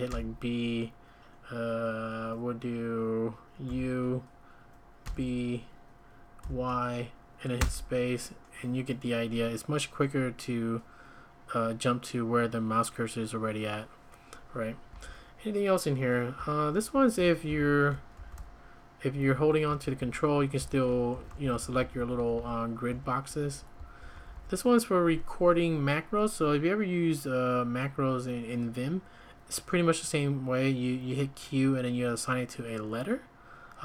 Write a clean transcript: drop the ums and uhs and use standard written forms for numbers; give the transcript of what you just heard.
hit like B, we'll do U, B, Y, and then hit space, and you get the idea. It's much quicker to jump to where the mouse cursor is already at, right? Anything else in here? This one's if you're holding on to the control, you can still, you know, select your little grid boxes. This one's for recording macros. So if you ever use macros in Vim, it's pretty much the same way. You hit Q and then you assign it to a letter.